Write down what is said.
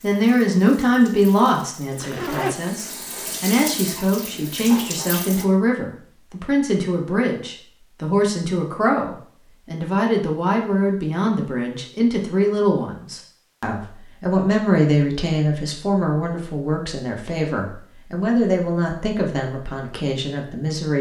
"Then there is no time to be lost," answered the princess. And as she spoke, she changed herself into a river, the prince into a bridge, the horse into a crow, and divided the wide road beyond the bridge into 3 little ones. And what memory they retain of his former wonderful works in their favor, and whether they will not think of them upon occasion of the misery